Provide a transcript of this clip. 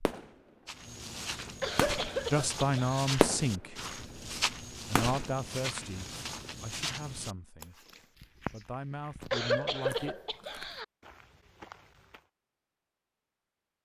Just thine arms sink, and art thou thirsty? I should have something, but thy mouth would not like it.